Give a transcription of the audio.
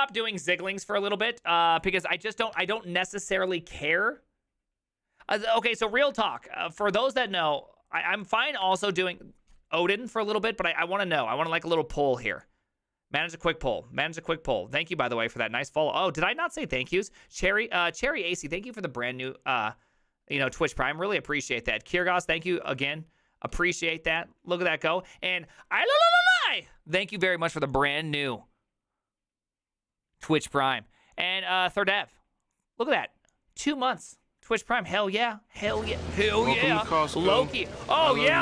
stop doing Zigglings for a little bit because I don't necessarily care. Okay, so real talk. For those that know, I'm fine also doing Odin for a little bit, but I want to know. I want to like a little poll here. Manage a quick poll. Manage a quick poll. Thank you, by the way, for that nice follow. Oh, did I not say thank yous? Cherry AC, thank you for the brand new, Twitch Prime. Really appreciate that. Kyrgos, thank you again. Appreciate that. Look at that go. And thank you very much for the brand new Twitch Prime. And Thirdev, look at that. 2 months. Twitch Prime. Hell yeah. Hell yeah. Hell yeah. Loki. Oh, yeah.